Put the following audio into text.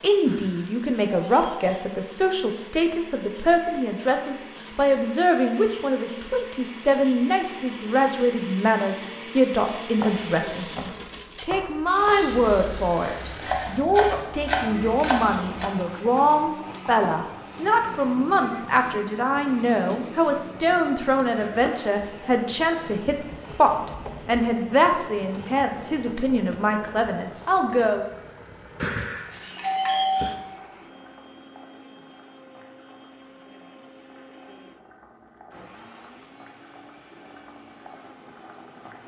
Indeed, you can make a rough guess at the social status of the person he addresses by observing which one of his 27 nicely graduated manners he adopts in addressing him. Take my word for it, you're staking your money on the wrong fella. Not for months after did I know how a stone thrown at a venture had chanced to hit the spot, and had vastly enhanced his opinion of my cleverness. I'll go.